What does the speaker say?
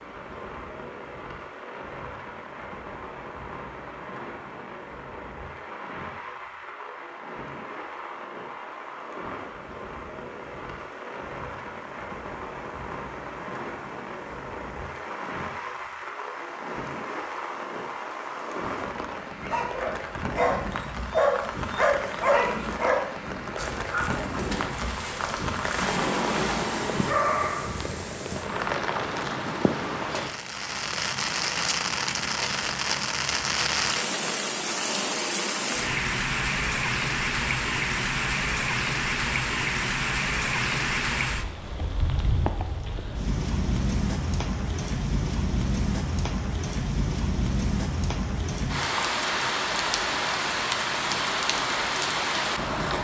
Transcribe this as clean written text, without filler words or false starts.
(no speech)